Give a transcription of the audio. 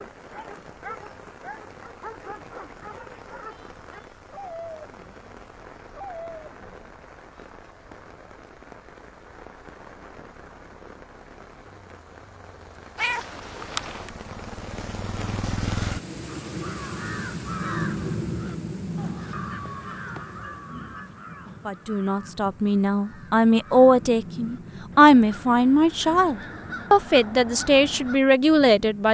But do not stop me now. I may overtake him. I may find my child. It's fit that the state should be regulated by